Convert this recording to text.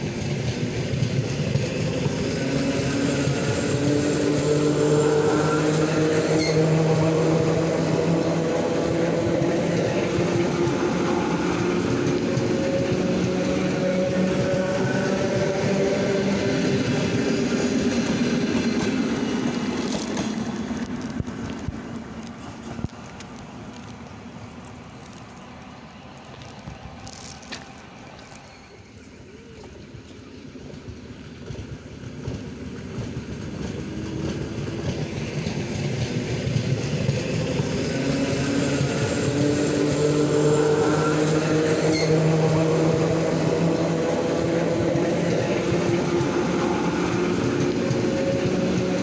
(no speech)